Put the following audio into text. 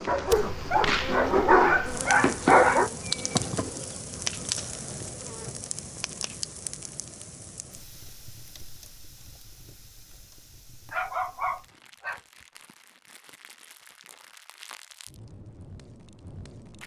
(no speech)